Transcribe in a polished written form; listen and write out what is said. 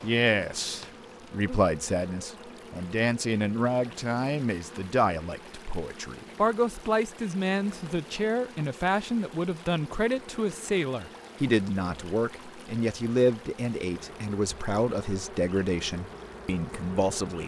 Yes, replied Sadness, and dancing in ragtime is the dialect poetry. Fargo spliced his man to the chair in a fashion that would have done credit to a sailor. He did not work, and yet he lived and ate and was proud of his degradation. Being convulsively